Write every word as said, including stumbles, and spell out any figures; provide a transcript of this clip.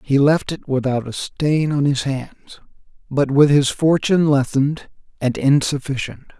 He left it without a stain on his hands, but with his fortune lessened and insufficient.